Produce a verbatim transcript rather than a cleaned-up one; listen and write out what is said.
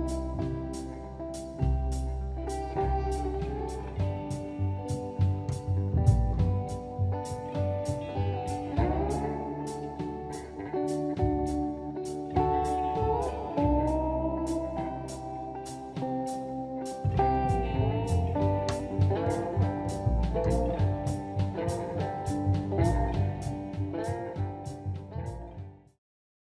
(no speech)